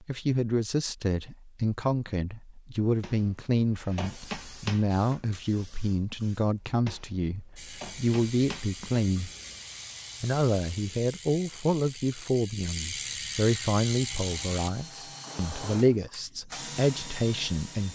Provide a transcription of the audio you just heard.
If you had resisted and conquered, you would have been clean from it. Now, if you repent and God comes to you, you will yet be clean. And Allah, He had all full of euphorbiums, very finely pulverized. To the legists, agitation and